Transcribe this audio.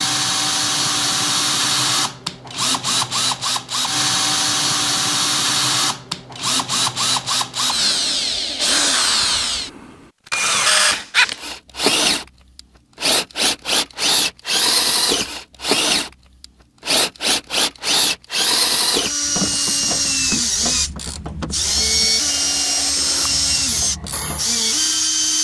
(no speech)